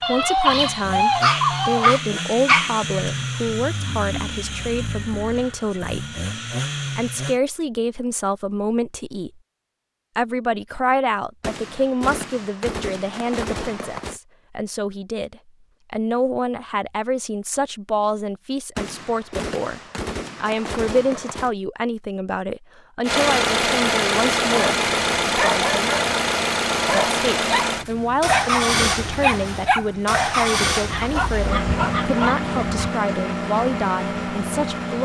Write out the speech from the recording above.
Once upon a time, there lived an old cobbler who worked hard at his trade from morning till night, and scarcely gave himself a moment to eat. Everybody cried out that the king must give the victor the hand of the princess, and so he did. And no one had ever seen such balls and feasts and sports before. I am forbidden to tell you anything about it until I return there once more. And whilst Emily was determining that he would not carry the joke any further, could not help describing Wali Dad in such